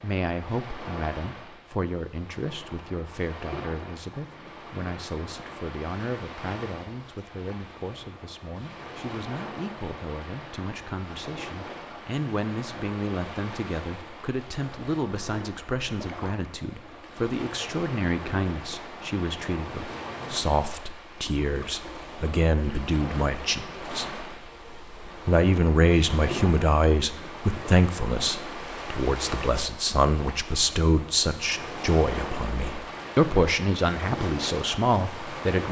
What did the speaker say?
May I hope, madam, for your interest with your fair daughter Elizabeth, when I solicit for the honour of a private audience with her in the course of this morning?" She was not equal, however, to much conversation, and when Miss Bingley left them together, could attempt little besides expressions of gratitude for the extraordinary kindness she was treated with. Soft tears again bedewed my cheeks, and I even raised my humid eyes with thankfulness towards the blessed sun which bestowed such joy upon me. "Your portion is unhappily so small that it